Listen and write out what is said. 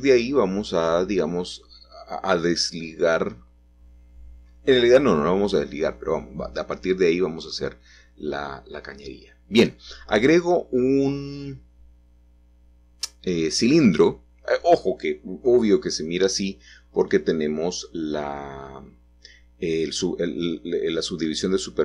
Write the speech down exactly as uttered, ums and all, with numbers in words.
De ahí vamos a, digamos, a, a desligar. En realidad no, no la vamos a desligar, pero vamos, a partir de ahí vamos a hacer la, la cañería. Bien, agrego un eh, cilindro. Eh, ojo que obvio que se mira así porque tenemos la, el, el, el, la subdivisión de superficie.